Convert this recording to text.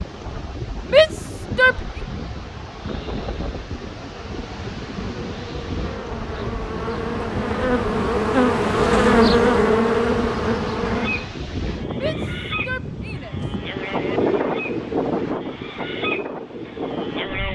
Mr.